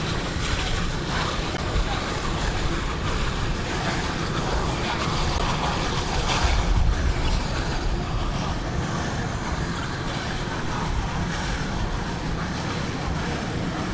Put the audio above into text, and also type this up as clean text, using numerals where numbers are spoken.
(no speech)